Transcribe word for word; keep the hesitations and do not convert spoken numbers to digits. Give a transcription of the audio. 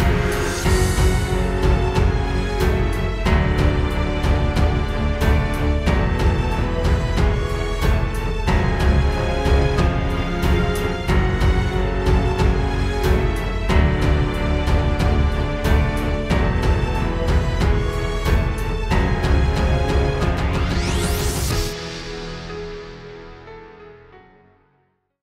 (no speech)